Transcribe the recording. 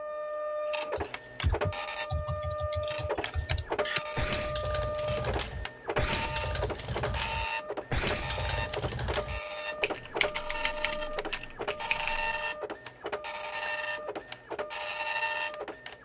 (no speech)